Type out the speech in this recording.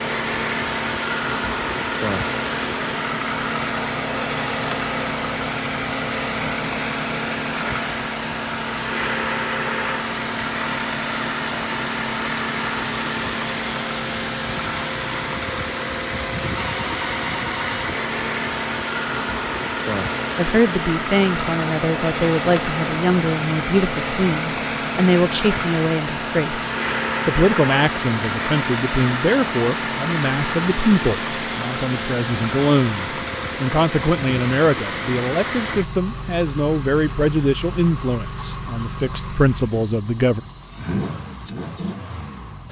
Claro. Claro. I've heard the bees saying to one another that they would like to have a younger, more beautiful queen, and they will chase me away in disgrace. The political maxims of the country depend therefore on the mass of the people, not on the president alone. And consequently in America the elective system has no very prejudicial influence on the fixed principles of the government.